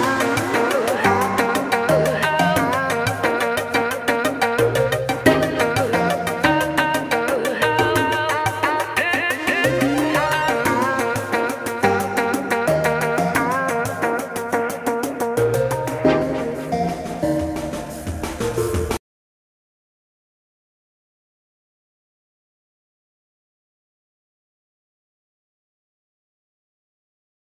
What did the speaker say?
(no speech)